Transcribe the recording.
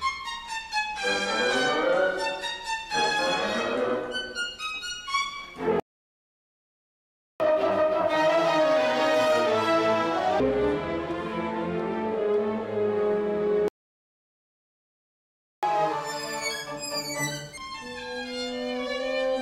(no speech)